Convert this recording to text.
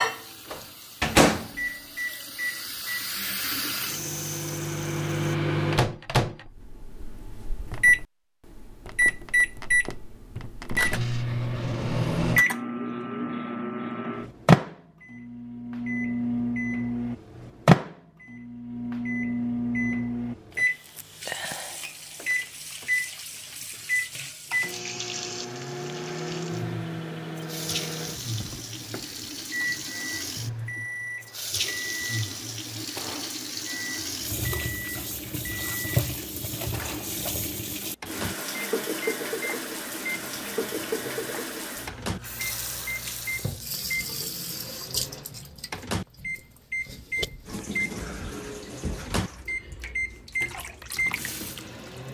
(no speech)